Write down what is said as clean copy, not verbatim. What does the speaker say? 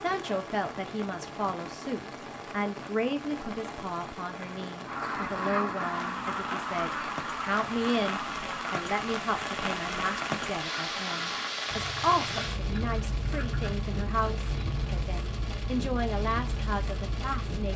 Sancho felt that he must follow suit, and gravely put his paw upon her knee, with a low whine, as if he said, "Count me in, and let me help to pay my master's debt if I can." "There's all sorts of nice pretty things in her house," said Betty, enjoying a last hug of the fascinating